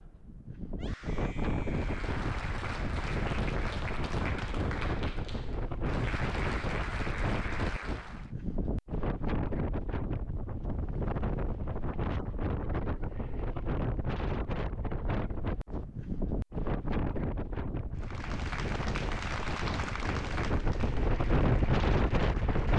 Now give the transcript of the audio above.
(no speech)